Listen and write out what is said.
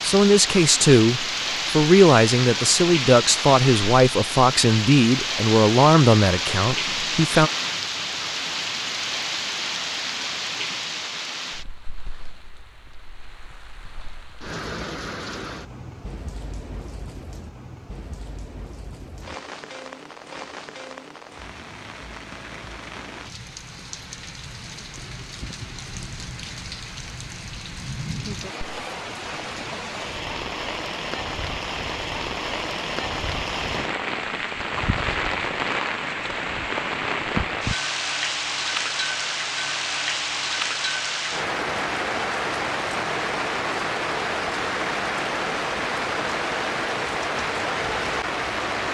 So in this case too, for realizing that the silly ducks thought his wife a fox indeed and were alarmed on that account, he found